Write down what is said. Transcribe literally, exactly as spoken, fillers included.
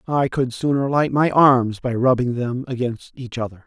I could sooner light my arms by rubbing them against each other.